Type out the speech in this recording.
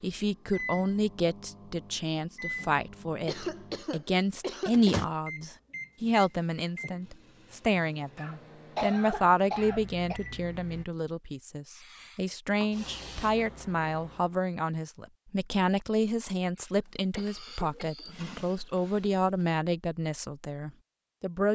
if he could only get the chance to fight for it against any odds. He held them an instant, staring at them, then methodically began to tear them into little pieces, a strange, tired smile hovering on his lips. Mechanically his hand slipped into his pocket and closed over the automatic that nestled there. The